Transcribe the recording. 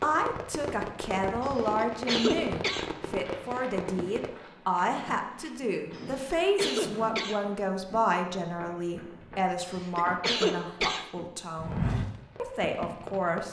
I took a kettle large and new, fit for the deed I had to do. The face is what one goes by generally, Alice remarked in a thoughtful tone. Birthday, of course.